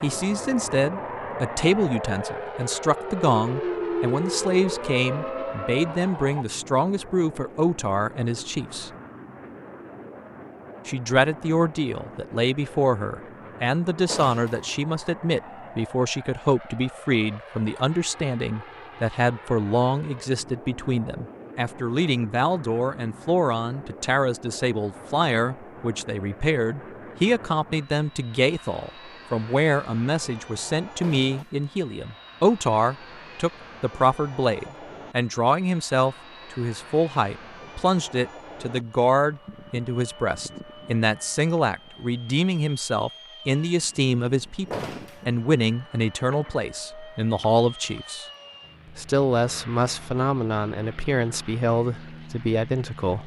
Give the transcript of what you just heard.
He seized instead a table utensil and struck the gong, and when the slaves came, bade them bring the strongest brew for Otar and his chiefs. She dreaded the ordeal that lay before her, and the dishonor that she must admit before she could hope to be freed from the understanding that had for long existed between them. After leading Valdor and Floron to Tara's disabled flyer, which they repaired, he accompanied them to Gaethal, from where a message was sent to me in Helium. Otar took the proffered blade, and drawing himself to his full height, plunged it to the guard into his breast, in that single act redeeming himself in the esteem of his people, and winning an eternal place in the Hall of Chiefs. Still less must phenomenon and appearance be held to be identical.